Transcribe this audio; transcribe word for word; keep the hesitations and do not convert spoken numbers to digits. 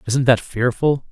Isn't that fearful?